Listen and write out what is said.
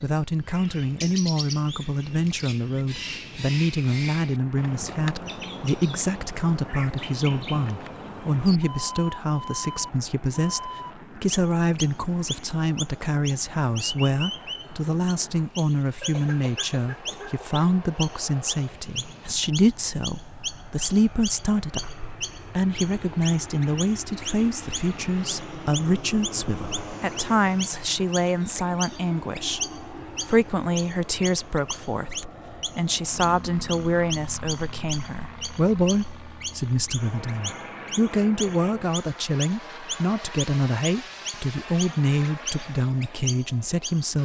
without encountering any more remarkable adventure on the road than meeting a lad in a brimless hat, the exact counterpart of his old one, on whom he bestowed half the sixpence he possessed, Kit arrived in course of time at a carrier's house, where, to the lasting honour of human nature, he found the box in safety. As she did so, the sleeper started up, and he recognized in the wasted face the features of Richard Swivel. At times she lay in silent anguish. Frequently her tears broke forth, and she sobbed until weariness overcame her. "Well, boy," said Mr. Witherdale, "you came to work out that shilling, not to get another hay?" To the old knave took down the cage and set himself